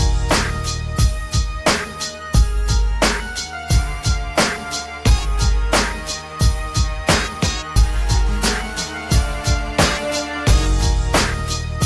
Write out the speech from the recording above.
(no speech)